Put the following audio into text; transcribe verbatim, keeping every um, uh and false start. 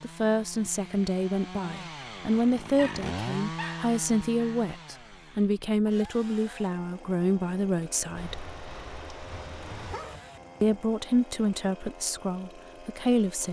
The first and second day went by, and when the third day came, Hyacinthia wept, and became a little blue flower growing by the roadside. They brought him to interpret the scroll. The Caliph said,